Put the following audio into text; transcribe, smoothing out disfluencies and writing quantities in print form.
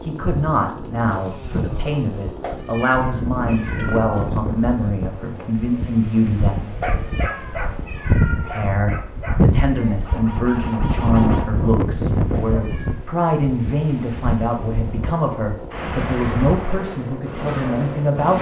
He could not, now, for the pain of it, allow his mind to dwell upon the memory of her convincing beauty then. Hair, the tenderness and virginal charm of her looks and words, tried in vain to find out what had become of her, but there was no person who could tell him anything about her.